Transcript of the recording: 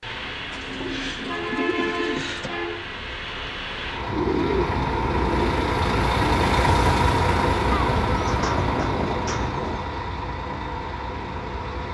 (no speech)